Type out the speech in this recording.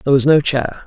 There was no chair.